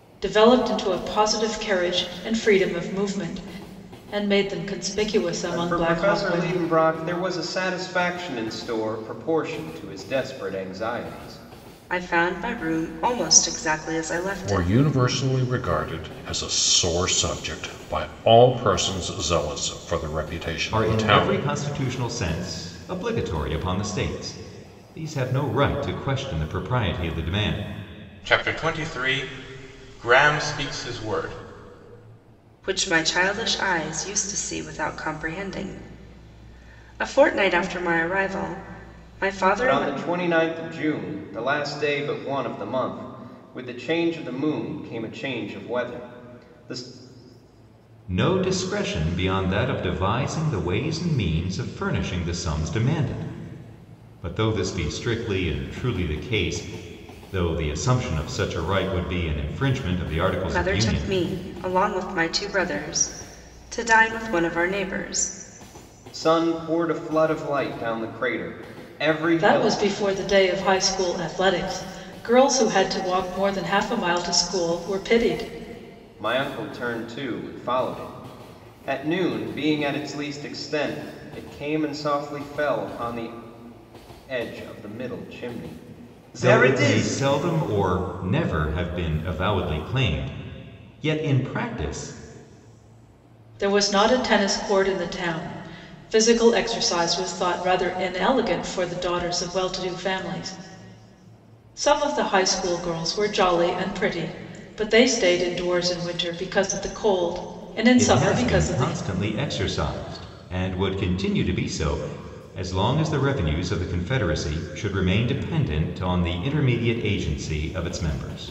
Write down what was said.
developed into a positive carriage and freedom of movement, and made them conspicuous among Black Hawk women. For Professor Liedenbrock, there was a satisfaction in store proportioned to his desperate anxieties. I found my room almost exactly as I left it. Were universally regarded as a sore subject by all persons zealous for the reputation of the town. Are in every constitutional sense obligatory upon the states. These have no right to question the propriety of the demand. Chapter 23, Graham Speaks His Word. Which my childish eyes used to see without comprehending. A fortnight after my arrival, my father... But on the 29th of June, the last day but one of the month, with the change of the moon came a change of weather. No discretion beyond that of devising the ways and means of furnishing the sums demanded. But though this be strictly and truly the case, though the assumption of such a right would be an infringement of the Articles of Union... Mother took me, along with my 2 brothers, to dine with one of our neighbors. Sun poured a flood of light down the crater. That was before the day of high school athletics. Girls who had to walk more than half a mile to school were pitied. My uncle turned too and followed him. At noon, being at its least extent, it came and softly fell upon the edge of the middle chimney. There it is! Seldom or never have been avowedly claimed, yet in practice... There was not a tennis court in the town. Physical exercise was thought rather inelegant for the daughters of well-to-do families. Some of the high school girls were jolly and pretty, but they stayed indoors in winter because of the cold, and in summer because of the... It has been constantly exercised, and would continue to be so, as long as the revenues of the Confederacy should remain dependent on the intermediate agency of its members.